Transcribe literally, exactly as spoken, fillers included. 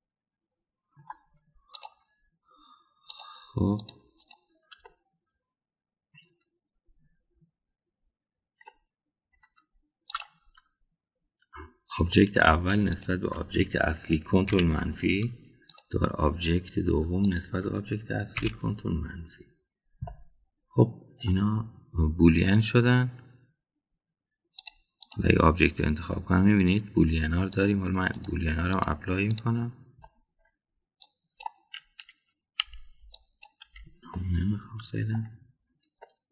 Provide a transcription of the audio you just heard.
So. آبجکت اول نسبت به آبجکت اصلی کنترل منفی، در آبجکت دوم نسبت به آبجکت اصلی کنترل منفی. خب اینا بولین شدن. اگه آبجکت رو انتخاب کنم میبینید بولین ها رو داریم. حالا من بولین ها رو اپلای میکنم. نمیخوام سیدن